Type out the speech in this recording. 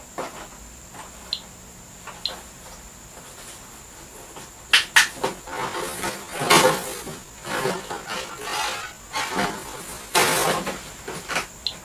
(no speech)